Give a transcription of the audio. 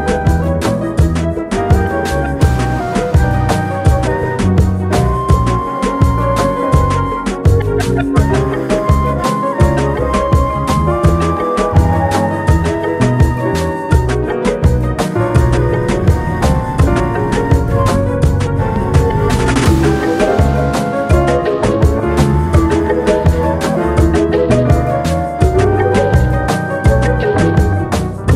(no speech)